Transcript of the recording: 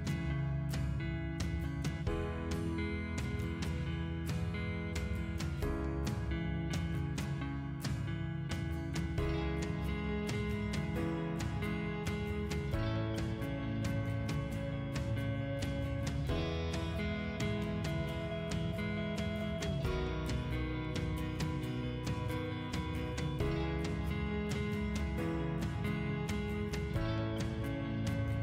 (no speech)